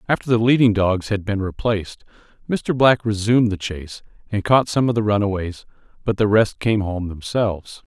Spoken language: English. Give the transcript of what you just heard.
After the leading dogs had been replaced, Mr. Black resumed the chase and caught some of the runaways, but the rest came home themselves.